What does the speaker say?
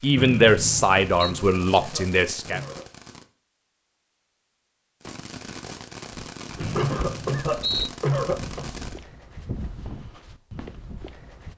Even their sidearms were locked in their scabbard.